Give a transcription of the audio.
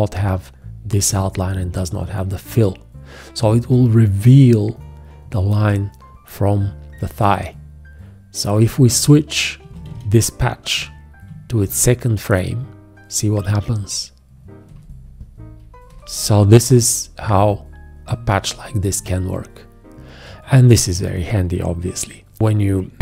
not have this outline and does not have the fill. So it will reveal the line from the thigh. So if we switch this patch to its second frame, see what happens. So this is how a patch like this can work. And this is very handy, obviously. When you